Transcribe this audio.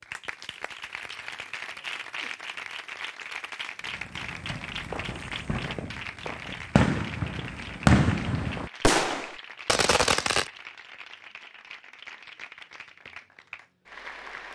(no speech)